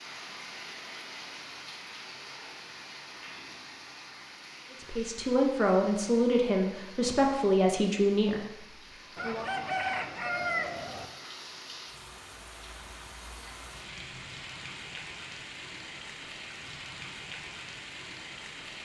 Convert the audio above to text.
Paced to and fro and saluted him respectfully as he drew near.